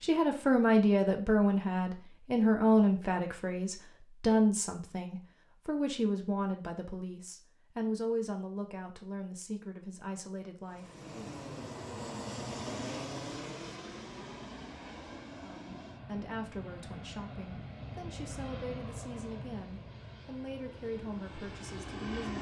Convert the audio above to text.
She had a firm idea that Berwin had, in her own emphatic phrase, done something, for which he was wanted by the police, and was always on the lookout to learn the secret of his isolated life. And afterwards went shopping. Then she celebrated the season again, and later carried home her purchases to the miserable